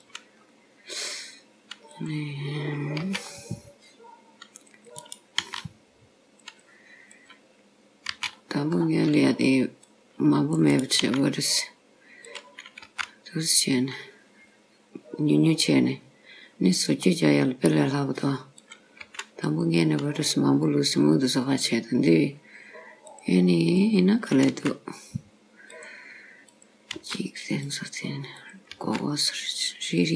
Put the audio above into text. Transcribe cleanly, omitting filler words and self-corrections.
Ini tabung yang lihat di mampu mewah terus cene nyunyu cene ni sochi jayal pele labuto tabung yang terus mampu lu semua tu sofa cene di ini kalau itu cik sen cene kawas